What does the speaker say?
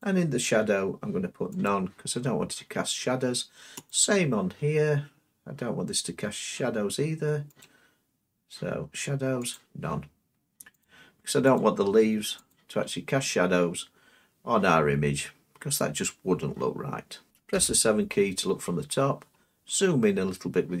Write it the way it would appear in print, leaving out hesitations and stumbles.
And in the shadow, I'm going to put none because I don't want it to cast shadows. Same on here. I don't want this to cast shadows either. So shadows, none. Because I don't want the leaves to actually cast shadows on our image, because that just wouldn't look right. Press the 7 key to look from the top. Zoom in a little bit with